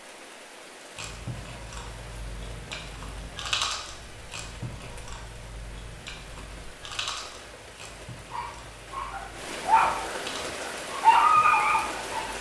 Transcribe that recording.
(no speech)